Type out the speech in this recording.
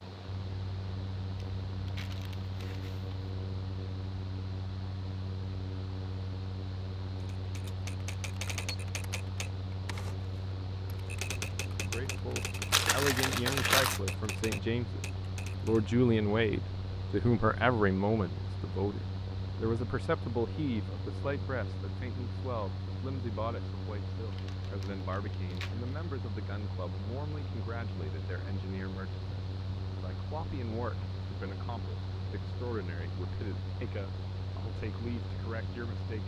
Graceful, elegant young cyclist from St. James's, Lord Julian Wade, to whom her every moment was devoted. There was a perceptible heave of the slight breast that faintly swelled the flimsy bodice of White Hill. President Barbicane and the members of the gun club warmly congratulated their engineer Murchison. Cyclopean work had been accomplished with extraordinary rapidity. I'll take leave to correct your mistake.